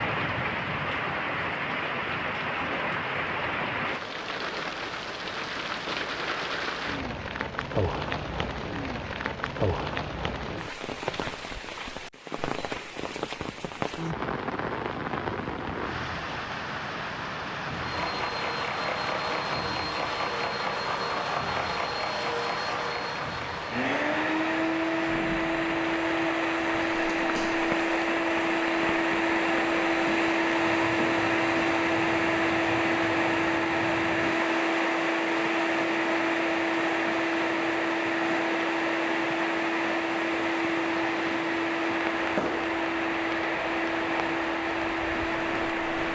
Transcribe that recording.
(no speech)